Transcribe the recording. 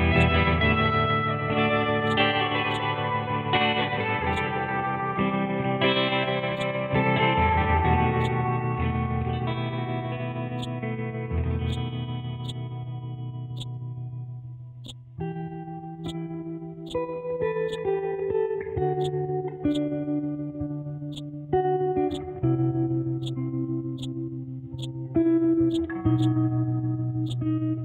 (no speech)